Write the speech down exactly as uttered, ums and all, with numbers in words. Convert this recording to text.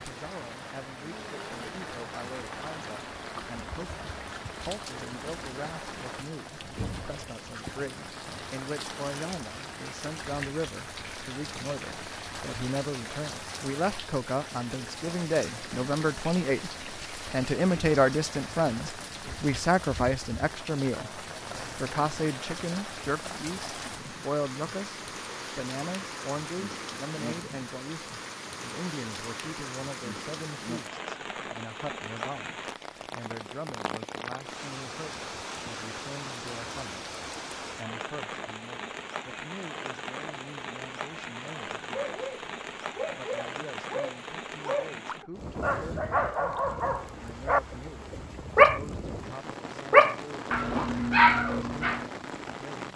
Pizarro, having reached it from Quito by way of Panza and Costa, halted and built a raft or canoe, chestnuts and brig, in which Orellana was sent down the river to reconnoiter, but he never returned. We left Coca on Thanksgiving Day, November twenty-eighth, and to imitate our distant friends, we sacrificed an extra meal. Fricasseed chicken, jerked geese, boiled yuccas, bananas, oranges, lemonade, and guayusa. The Indians were keeping one of their seven feasts in a hut nearby, and their drumming was the last thing we heard as we turned into our tunnels, and the first in the morning. The canoe is the only means of navigation known at the field, but the idea of spending fifteen days cooped to the third part of in a narrow canoe, exposed to the top of the sun,